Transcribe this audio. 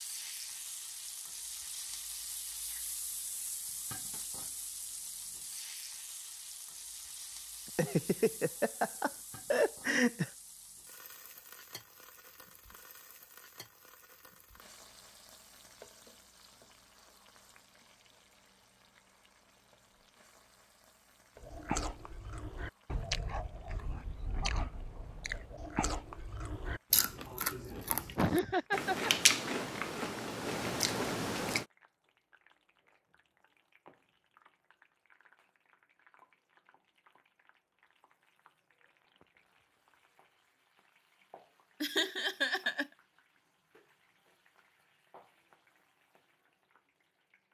(no speech)